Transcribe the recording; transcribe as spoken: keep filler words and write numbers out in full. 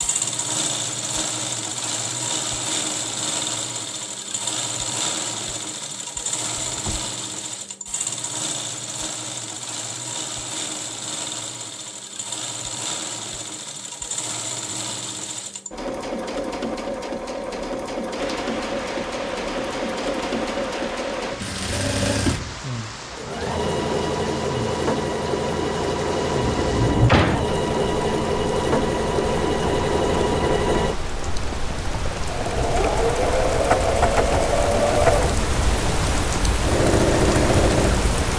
(no speech)